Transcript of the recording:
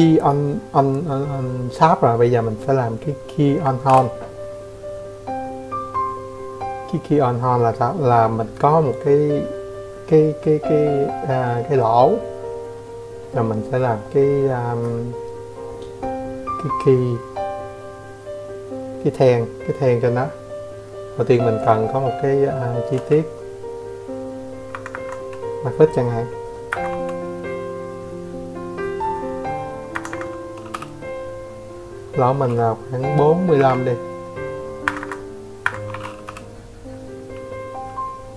key on sharp rồi, bây giờ mình phải làm cái key on horn. Cái key on horn là sao? Là mình có một cái lỗ, rồi mình sẽ làm cái then cho nó. Đầu tiên mình cần có một cái chi tiết mặt vít chẳng hạn. Lỗ mình là khoảng 45 đi.